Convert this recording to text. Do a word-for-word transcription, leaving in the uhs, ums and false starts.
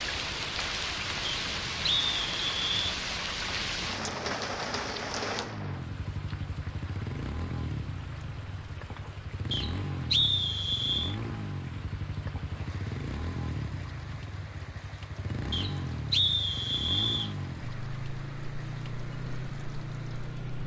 (no speech)